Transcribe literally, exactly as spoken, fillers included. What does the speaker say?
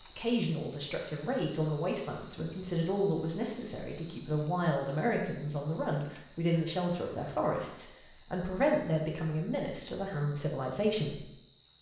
Occasional destructive raids on the wastelands were considered all that was necessary to keep the wild Americans on the run within the shelter of their forests, and prevent their becoming a menace to the Han civilization.